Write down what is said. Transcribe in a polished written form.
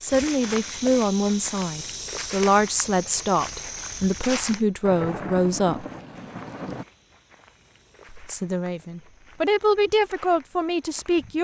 Suddenly they flew on one side. The large sled stopped, and the person who drove rose up. Said the Raven, "But it will be difficult for me to speak